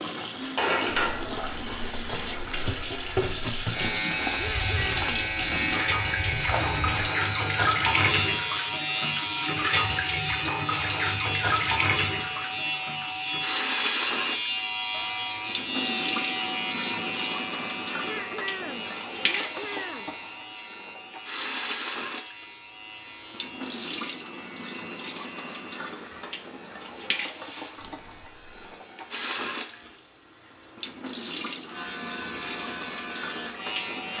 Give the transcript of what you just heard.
(no speech)